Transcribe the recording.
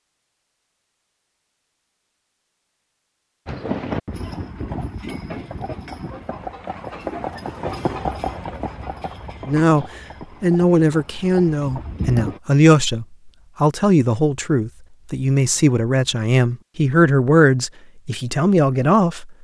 Now, and no one ever can know. And now, Alyosha, I'll tell you the whole truth, that you may see what a wretch I am. He heard her words. If you tell me, I'll get off.